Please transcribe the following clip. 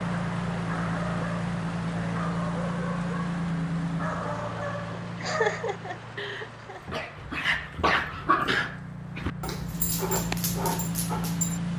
(no speech)